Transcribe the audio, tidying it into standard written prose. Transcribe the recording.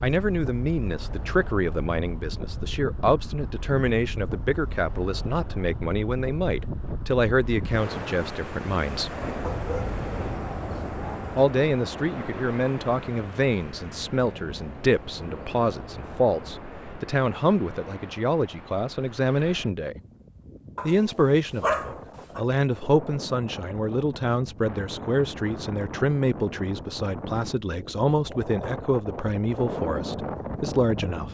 I never knew the meanness, the trickery of the mining business, the sheer obstinate determination of the bigger capitalists not to make money when they might, till I heard the accounts of Jeff's different mines. All day in the street you could hear men talking of veins and smelters and dips and deposits and faults. The town hummed with it like a geology class on examination day. The inspiration of the book, a land of hope and sunshine where little towns spread their square streets and their trim maple trees beside placid lakes almost within echo of the primeval forest, is large enough.